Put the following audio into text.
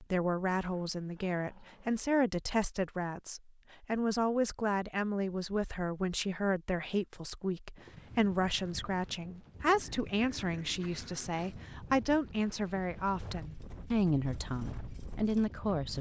There were rat holes in the garret, and Sara detested rats, and was always glad Emily was with her when she heard their hateful squeak and Russian scratching. "As to answering," she used to say, "I don't answer very often," hang in her tongue, and in the course